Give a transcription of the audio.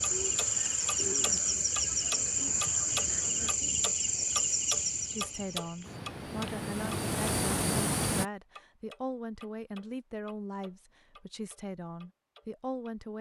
She stayed on. Margaret and Uncle Edward went to bed. They all went away and lived their own lives, but she stayed on. They all went away.